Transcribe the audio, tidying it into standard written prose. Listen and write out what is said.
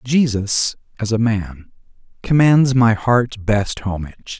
Jesus, as a man, commands my heart's best homage.